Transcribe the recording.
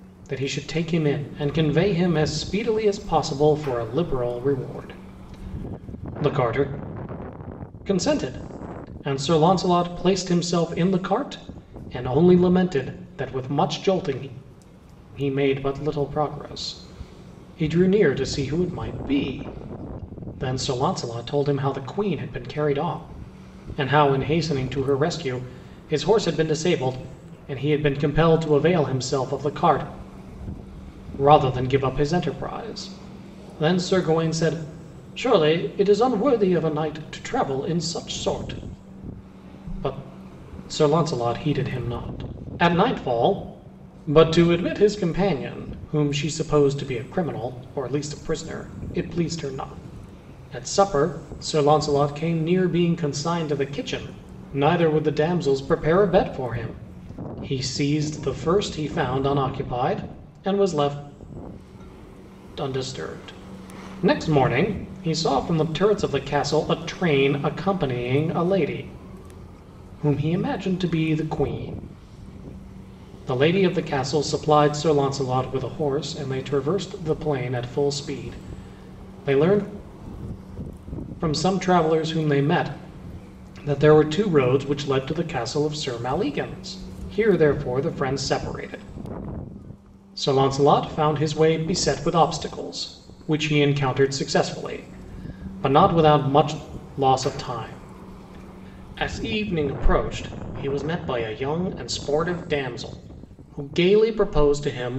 that he should take him in and convey him as speedily as possible for a liberal reward. The carter consented, and Sir Launcelot placed himself in the cart, and only lamented that with much jolting he made but little progress. He drew near to see who it might be. Then Sir Launcelot told him how the Queen had been carried off, and how in hastening to her rescue his horse had been disabled, and he had been compelled to avail himself of the cart rather than give up his enterprise. Then Sir Gawain said, "Surely it is unworthy of a knight to travel in such sort." But Sir Launcelot heeded him not. At nightfall, but to admit his companion, whom she supposed to be a criminal, or at least a prisoner, it pleased her not. At supper, Sir Launcelot came near being consigned to the kitchen. Neither would the damsels prepare a bed for him. He seized the first he found unoccupied, and was left undisturbed. Next morning, he saw from the turrets of the castle a train accompanying a lady, whom he imagined to be the Queen. The lady of the castle supplied Sir Launcelot with a horse, and they traversed the plain at full speed. They learned from some travelers whom they met that there were 2 roads which led to the castle of Sir Maleagans. Here, therefore, the friends separated. Sir Launcelot found his way beset with obstacles, which he encountered successfully, but not without much loss of time. As evening approached, he was met by a young and sportive damsel, who gaily proposed to him